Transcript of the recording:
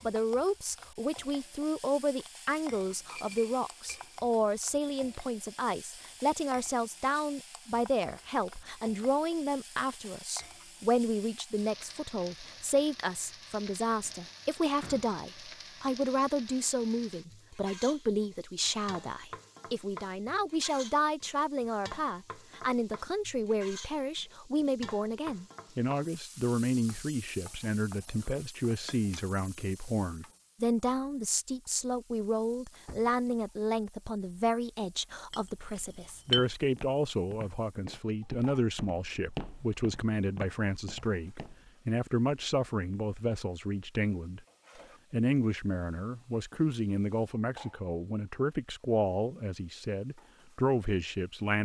but the ropes which we threw over the angles of the rocks or salient points of ice, letting ourselves down by their help and drawing them after us when we reached the next foothold, saved us from disaster. If we have to die, I would rather do so moving, but I don't believe that we shall die. If we die now, we shall die traveling our path, and in the country where we perish, we may be born again. In August, the remaining 3 ships entered the tempestuous seas around Cape Horn. Then down the steep slope we rolled, landing at length upon the very edge of the precipice. There escaped also of Hawkins's fleet another small ship, which was commanded by Francis Drake, and after much suffering both vessels reached England. An English mariner was cruising in the Gulf of Mexico when a terrific squall, as he said, drove his ships land